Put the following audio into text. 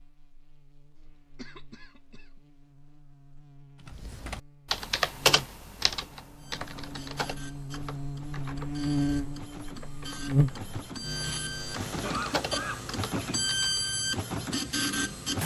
(no speech)